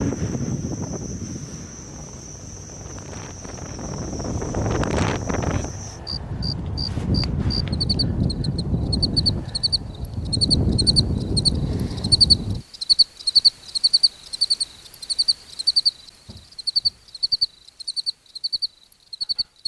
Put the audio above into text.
(no speech)